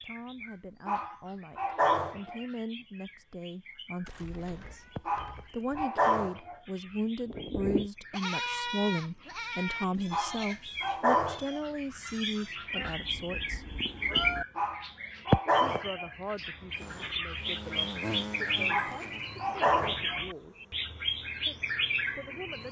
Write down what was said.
Tom had been out all night, and came in next day on 3 legs. The one he carried was wounded, bruised, and much swollen, and Tom himself looked generally seedy and out of sorts. "It's rather hard to keep a house and make good the lost sheep," said Grandpa. "It's no place of war. But the woman, the